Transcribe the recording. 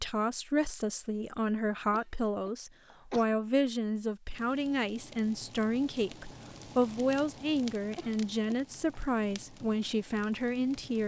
tossed restlessly on her hot pillows, while visions of pounding ice and stirring cake, of Will's anger and Janet's surprise when she found her in tears,